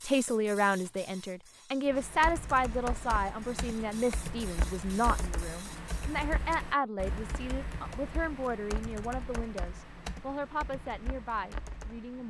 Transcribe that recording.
hastily around as they entered, and gave a satisfied little sigh on perceiving that Miss Stevens was not in the room, and that her Aunt Adelaide was seated with her embroidery near one of the windows, while her papa sat nearby, reading the